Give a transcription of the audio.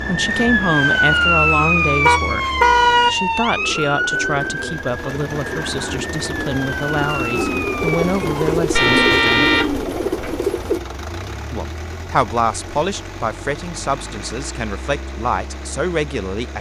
When she came home after a long day's work, she thought she ought to try to keep up a little of her sister's discipline with the Lowrys, and went over their lessons with them. 1. How glass polished by fretting substances can reflect light so regularly